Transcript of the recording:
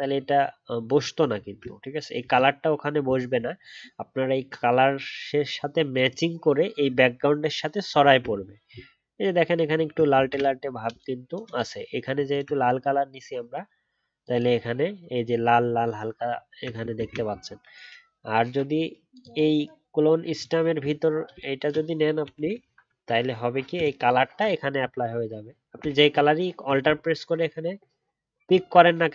তাহলে এটা বসতো না কিন্তু, ঠিক আছে। এই কালারটা ওখানে বসবে না, আপনারা এই কালারের সাথে ম্যাচিং করে এই ব্যাকগ্রাউন্ডের সাথে ছড়ায় পড়বে। এই যে দেখেন এখানে একটু লালটে লালটে ভাব কিন্তু আছে, এখানে যেহেতু লাল কালার নিছি আমরা, তাহলে এখানে এই যে লাল লাল হালকা এখানে দেখতে পাচ্ছেন। আর যদি এই ক্লোন স্টামের ভিতর এটা যদি নেন আপনি, তাহলে হবে কি এই কালারটা এখানে অ্যাপ্লাই হয়ে যাবে। আপনি যে কালারই অল্টার প্রেস করে এখানে পিক করেন না